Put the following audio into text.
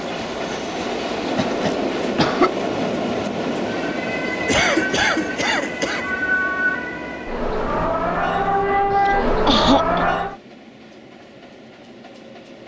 (no speech)